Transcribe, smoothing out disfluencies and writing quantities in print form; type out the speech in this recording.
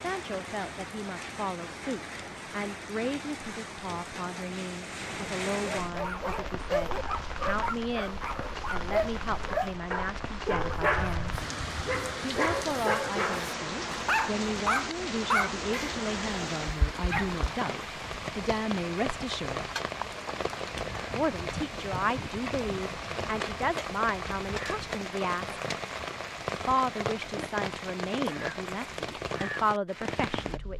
Sancho felt that he must follow suit, and gravely put his paw upon her knee, with a low whine, as if he said, "Count me in, and let me help to pay my master's debt if I can." "She's not far off, I dare say. When we want her, we shall be able to lay hands on her, I do not doubt. Madame may rest assured." "More than teacher, I do believe, and she doesn't mind how many questions we ask." The father wished his son to remain where he left him, and follow the profession to which